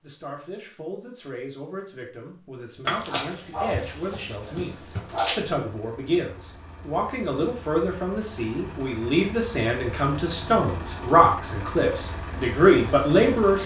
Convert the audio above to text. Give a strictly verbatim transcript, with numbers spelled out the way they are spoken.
The starfish folds its rays over its victim with its mouth against the edge where the shells meet. The tug-of-war begins. Walking a little further from the sea, we leave the sand and come to stones, rocks, and cliffs. Degreed but laborers